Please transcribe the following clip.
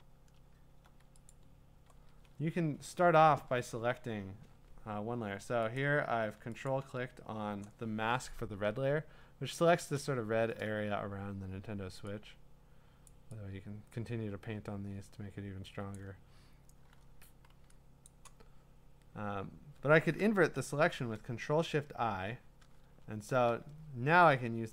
You can start off by selecting one layer. So here I've control clicked on the mask for the red layer, which selects this sort of red area around the Nintendo Switch. Although you can continue to paint on these to make it even stronger. But I could invert the selection with Control-Shift-I, and so now I can use